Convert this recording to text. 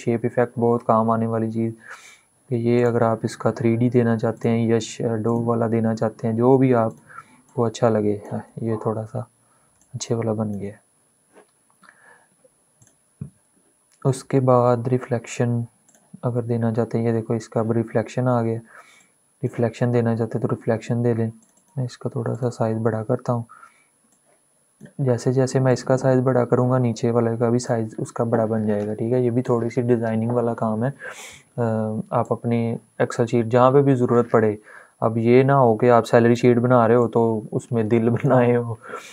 Shape effect बहुत काम आने वाली चीज़ कि ये अगर आप इसका 3D देना चाहते हैं या शेडो वाला देना चाहते हैं, जो भी आप को अच्छा लगे। ये थोड़ा सा अच्छे वाला बन गया। उसके बाद रिफ्लेक्शन अगर देना चाहते हैं, ये देखो इसका अब रिफ्लेक्शन आ गया। रिफ्लेक्शन देना चाहते हैं तो रिफ्लेक्शन दे लें। मैं इसका थोड़ा सा साइज़ बड़ा करता हूँ। जैसे जैसे मैं इसका साइज़ बड़ा करूँगा नीचे वाले का भी साइज़ उसका बड़ा बन जाएगा। ठीक है, ये भी थोड़ी सी डिज़ाइनिंग वाला काम है। आप अपनी एक्सेल शीट जहाँ पे भी ज़रूरत पड़े, अब ये ना हो कि आप सैलरी शीट बना रहे हो तो उसमें दिल बनाए हो